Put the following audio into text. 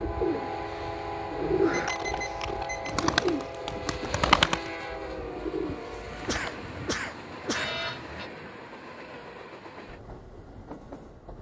(no speech)